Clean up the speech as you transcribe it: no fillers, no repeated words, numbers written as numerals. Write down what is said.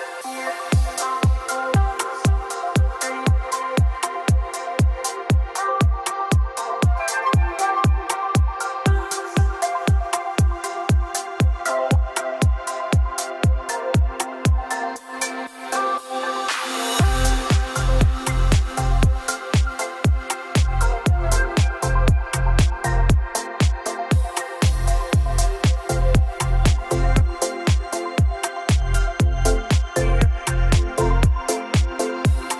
(no speech)